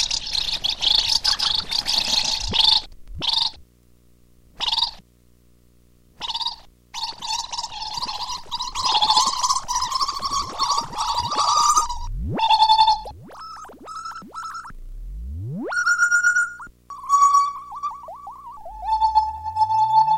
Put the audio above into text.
(no speech)